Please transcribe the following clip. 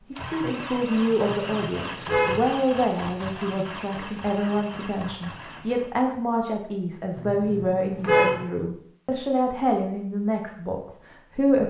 History improved knew of the earlier, well aware that he was attracting everyone's attention, yet as much at ease as though he were in his own room. There stood out Hélène in the next box, who,